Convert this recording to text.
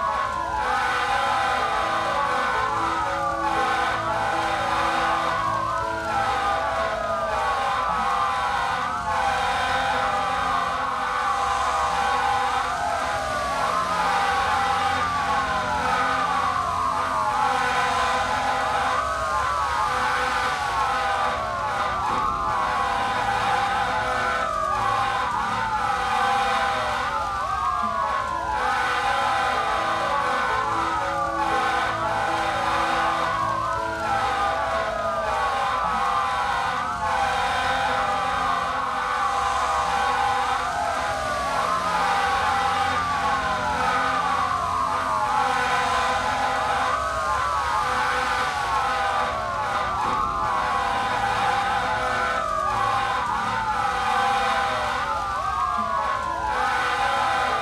(no speech)